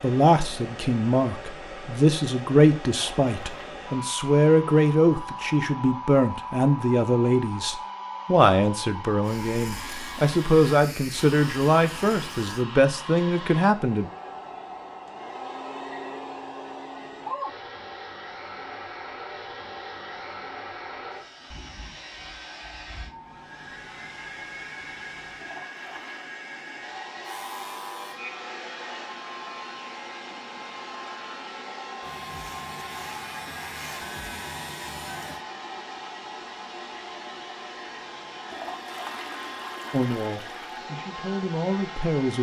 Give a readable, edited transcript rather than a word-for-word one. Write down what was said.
"Alas," said King Mark, "this is a great despite, and swear a great oath that she should be burnt, and the other ladies." "Why," answered Burlingame, "I suppose I'd consider July 1st as the best thing that could happen to Cornwall," and she told him all the perils of